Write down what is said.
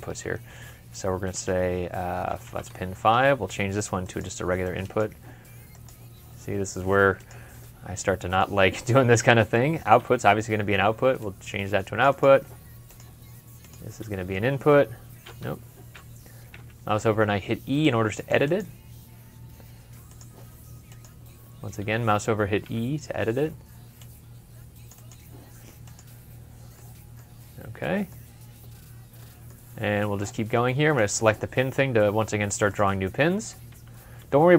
inputs here. So we're going to say that's pin 5. We'll change this one to just a regular input. See, this is where I start to not like doing this kind of thing. Output's obviously going to be an output. We'll change that to an output. This is going to be an input. Nope. Mouse over and I hit E in order to edit it. Once again, mouse over, hit E to edit it. Okay. And we'll just keep going here. I'm going to select the pin thing to once again start drawing new pins. Don't worry